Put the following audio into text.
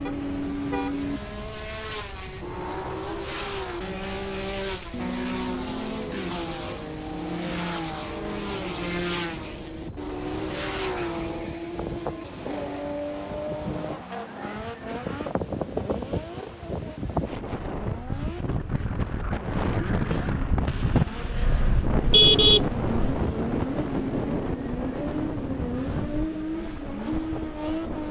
(no speech)